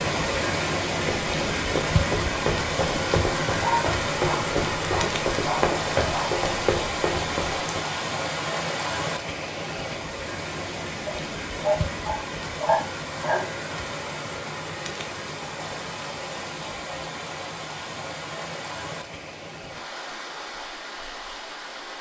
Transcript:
(no speech)